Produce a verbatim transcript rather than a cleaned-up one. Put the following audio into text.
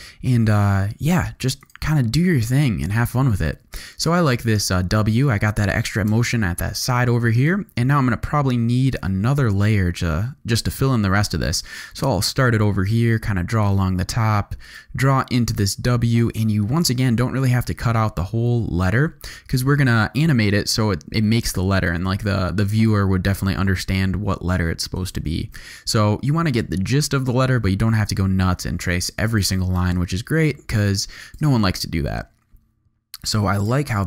And uh, yeah, just kind of do your thing and have fun with it. So I like this uh, W. I got that extra motion at that side over here. And now I'm going to probably need another layer to, just to fill in the rest of this. So I'll start it over here, kind of draw along the top, draw into this W. And you, once again, don't really have to cut out the whole letter because we're going to animate it so it, it makes the letter. And like the, the viewer would definitely understand what letter it's supposed to be. So you want to get the gist of the letter, but you don't have to go nuts and trace every single line, which is great because no one likes to do that. So I like how